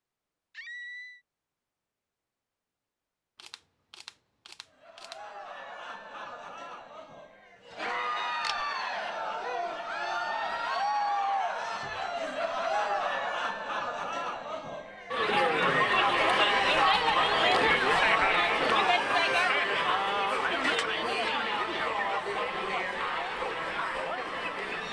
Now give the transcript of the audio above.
(no speech)